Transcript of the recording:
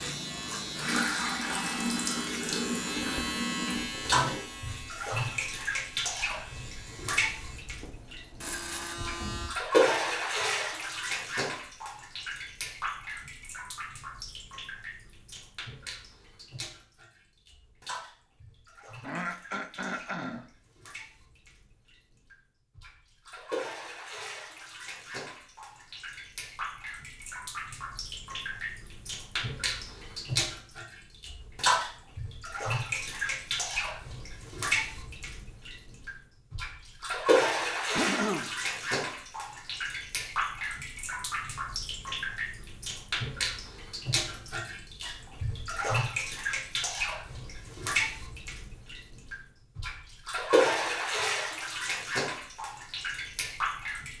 (no speech)